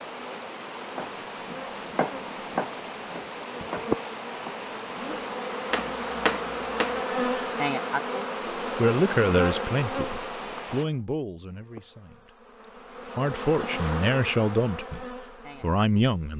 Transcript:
Hang it, Where liquor there is plenty, flowing bowls on every side. Hard fortune ne'er shall daunt me, for I'm young